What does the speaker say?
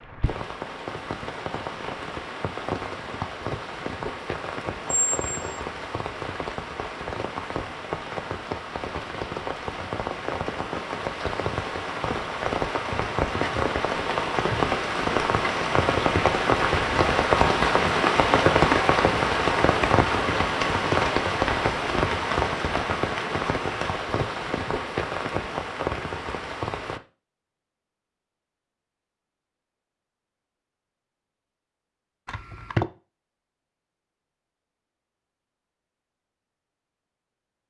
(no speech)